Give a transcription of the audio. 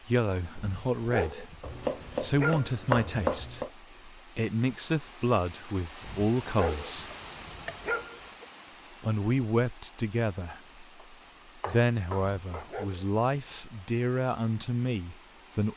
yellow and hot red. So wanteth my taste. It mixeth blood with all colours. And we wept together. Then, however, was life dearer unto me than